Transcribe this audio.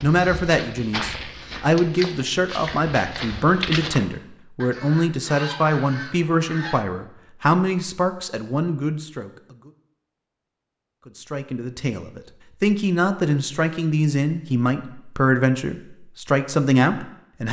No matter for that, Eugenius. I would give the shirt off my back to be burnt into tinder, were it only to satisfy one feverish inquirer how many sparks at one good stroke could strike into the tail of it. Think ye not that in striking these in he might, peradventure, strike something out? And